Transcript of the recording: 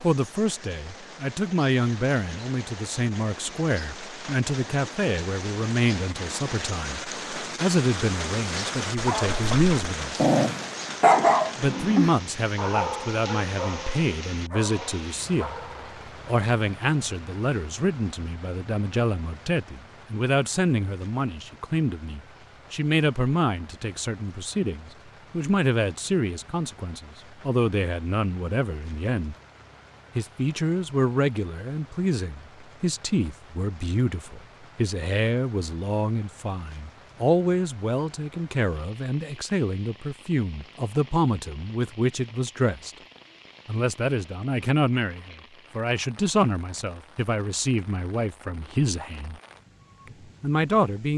For the first day, I took my young baron only to the St. Mark's Square and to the cafe where we remained until supper time, as it had been arranged that he would take his meals with us. But 3 months having elapsed without my having paid any visit to Lucille, or having answered the letters written to me by the Damigella Martetti, and without sending her the money she claimed of me, she made up her mind to take certain proceedings, which might have had serious consequences, although they had none whatever in the end. His features were regular and pleasing. His teeth were beautiful. His hair was long and fine, always well taken care of and exhaling the perfume of the pomatum with which it was dressed. Unless that is done, I cannot marry him, for I should dishonor myself if I received my wife from his hand. And my daughter being